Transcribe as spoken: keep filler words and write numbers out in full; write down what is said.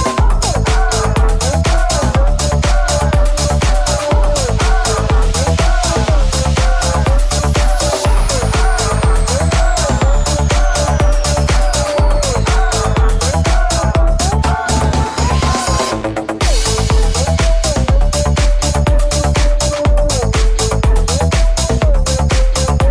(no speech)